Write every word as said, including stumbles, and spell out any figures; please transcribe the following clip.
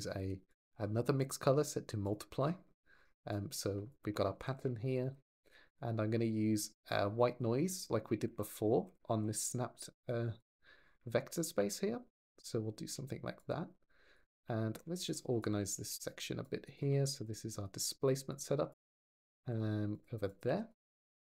a another mix color set to multiply. Um, so we've got our pattern here, and I'm going to use uh, white noise like we did before on this snapped uh, vector space here. So we'll do something like that. And let's just organize this section a bit here. So this is our displacement setup um, over there.